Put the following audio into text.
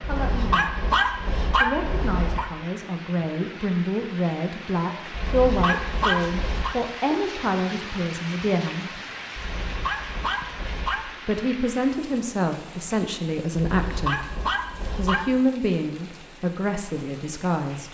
The recognised colours are grey, brindle, red, black, pure white, fawn, or any colour that appears in the deer hunt. But he presented himself essentially as an actor, as a human being aggressively disguised.